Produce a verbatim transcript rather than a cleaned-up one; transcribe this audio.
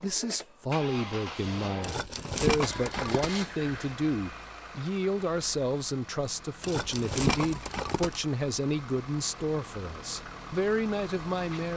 This is folly, broke in Maia. There is but one thing to do. Yield ourselves and trust to fortune, if indeed fortune has any good in store for us. The very night of my marriage